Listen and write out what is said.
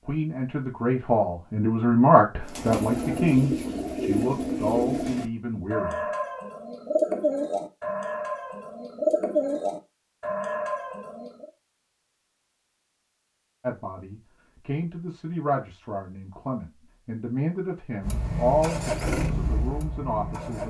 Queen entered the great hall, and it was remarked that, like the king, she looked dull and even weary. That body came to the city registrar named Clement and demanded of him all the keys of the rooms and offices